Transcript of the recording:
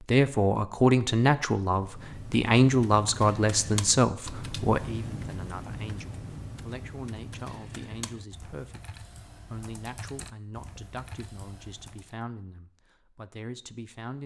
Therefore, according to natural love, the angel loves God less than self, or even than another angel. The intellectual nature of the angels is perfect. Only natural and not deductive knowledge is to be found in them, but there is to be found in